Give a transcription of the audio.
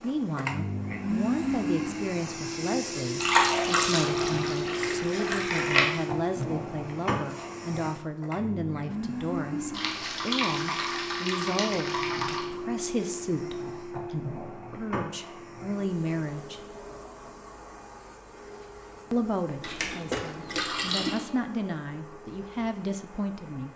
Meanwhile, Warren had the experience with Leslie, which might have turned out so differently had Leslie played lover and offered London life to Doris, and resolved to press his suit and urge early marriage. "All about it," I said, "and I must not deny that you have disappointed me.